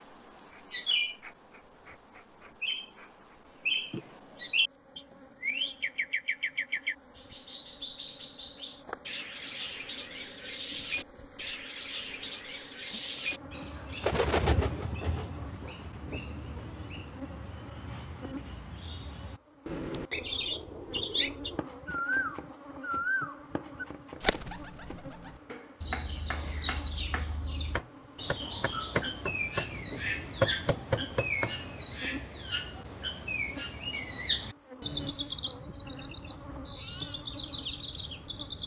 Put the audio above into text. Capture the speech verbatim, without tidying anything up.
(no speech)